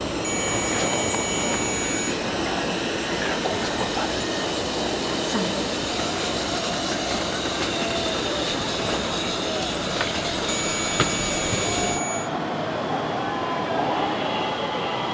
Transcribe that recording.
(no speech)